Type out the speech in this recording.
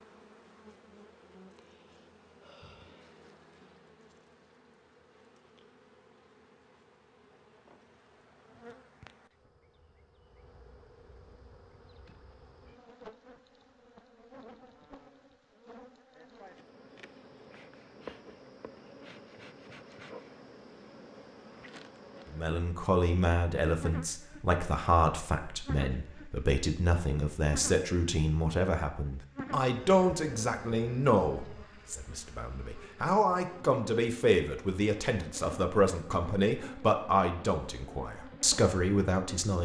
Melancholy mad elephants, like the hard-fact men, abated nothing of their set routine whatever happened. I don't exactly know, said Mr. Bounderby, how I come to be favoured with the attendance of the present company, but I don't inquire. Discovery without his knowledge